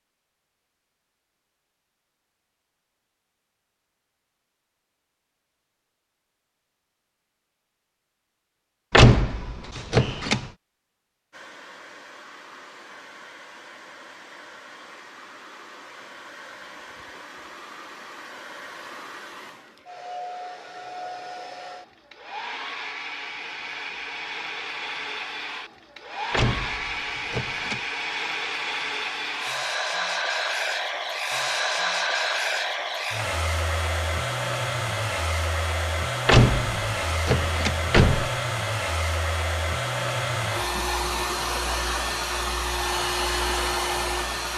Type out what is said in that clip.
(no speech)